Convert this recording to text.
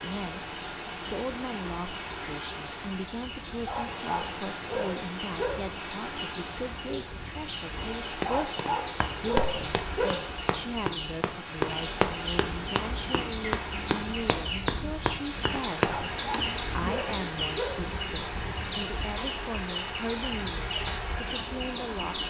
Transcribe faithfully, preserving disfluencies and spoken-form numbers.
Then, the old man lost his patience and began to curse himself for all in that he had thought to be so great a treasure for his worthless, beautiful wife. She had looked at the rising moon and gradually looked at the mirror until she said, "I am more beautiful," and the every corner heard the music to proclaim the lost